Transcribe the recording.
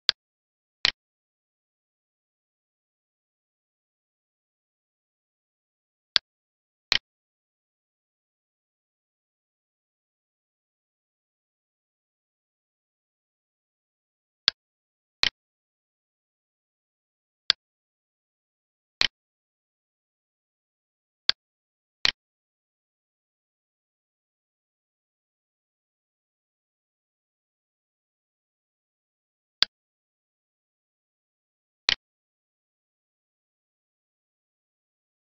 (no speech)